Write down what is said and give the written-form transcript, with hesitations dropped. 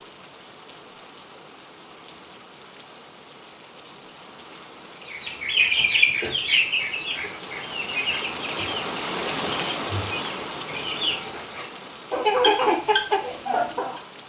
(no speech)